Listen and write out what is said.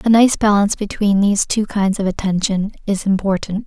A nice balance between these two kinds of attention is important.